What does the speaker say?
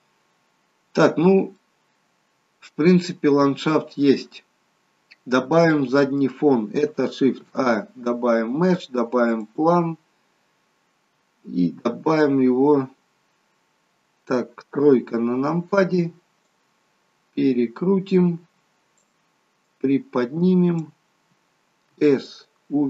Так, ну, в принципе, ландшафт есть. Добавим задний фон. Это Shift-A. Добавим Mesh, добавим план. И добавим его. Так, тройка на нампаде. Перекрутим. Приподнимем. S.